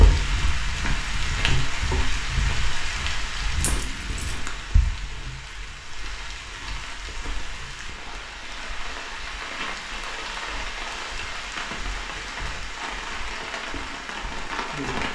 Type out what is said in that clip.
(no speech)